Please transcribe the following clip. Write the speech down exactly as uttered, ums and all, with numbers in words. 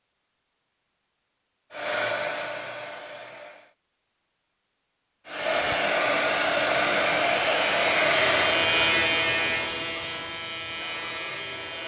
(no speech)